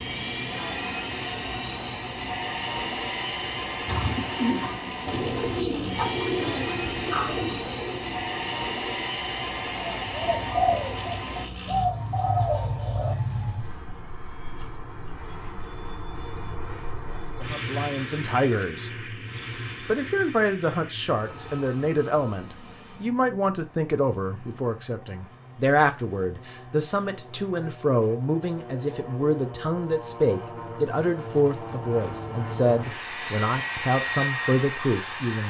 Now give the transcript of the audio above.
To hunt lions and tigers. But if you're invited to hunt sharks in their native element, you might want to think it over before accepting. There afterward, the summit to and fro, moving as if it were the tongue that spake, it uttered forth a voice, and said, "When I, without some further proof, even